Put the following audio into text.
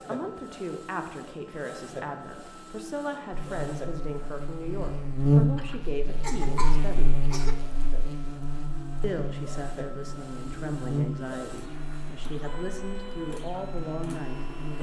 A month or two after Kate Ferris's advent, Priscilla had friends visiting her from New York, for whom she gave a key in the study. Still, she sat there listening in trembling anxiety, as she had listened through all the long night